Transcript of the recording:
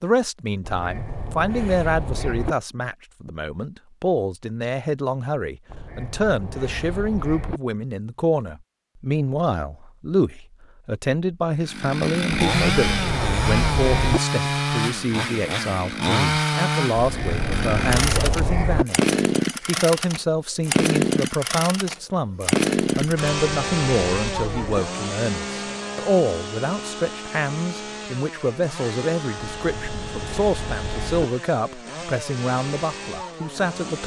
The rest, meantime, finding their adversary thus matched for the moment, paused in their headlong hurry, and turned to the shivering group of women in the corner. Meanwhile, Louis, attended by his family and his nobility, went forth in state to receive the exiled queen. At the last wave of her hands everything vanished. He felt himself sinking into the profoundest slumber, and remembered nothing more until he woke in earnest. All, with outstretched hands, in which were vessels of every description, from saucepan to silver cup, pressing round the butler, who sat at the